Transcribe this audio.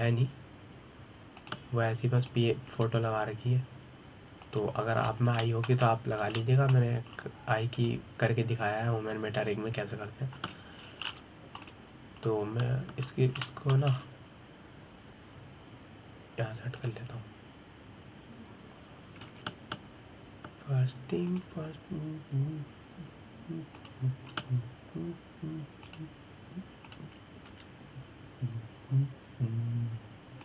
है नहीं, वो ऐसी बस फ़ोटो लगा रखी है। तो अगर आप में आई होगी तो आप लगा लीजिएगा। मैंने आई की करके दिखाया है वुमेन मेटारिंग में कैसे करते हैं। तो मैं इसको ना यहाँ सेट कर लेता हूँ। फर्स्ट